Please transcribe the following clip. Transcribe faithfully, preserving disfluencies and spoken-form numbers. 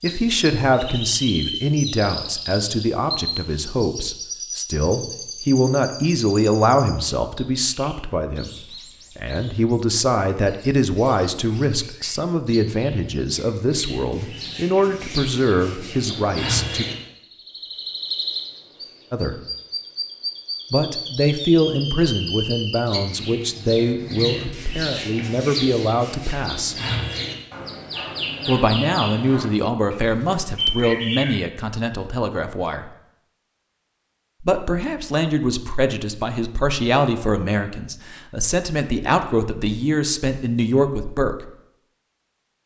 If he should have conceived any doubts as to the object of his hopes, still he will not easily allow himself to be stopped by them, and he will decide that it is wise to risk some of the advantages of this world in order to preserve his rights to other. But they feel imprisoned within bounds which they will apparently never be allowed to pass. For by now the news of the Ombre affair must have thrilled many a continental telegraph wire. But perhaps Lanyard was prejudiced by his partiality for Americans, a sentiment the outgrowth of the years spent in New York with Burke.